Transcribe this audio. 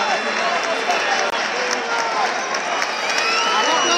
(no speech)